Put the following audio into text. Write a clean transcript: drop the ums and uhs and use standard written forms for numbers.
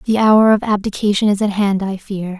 The hour of abdication is at hand, I fear.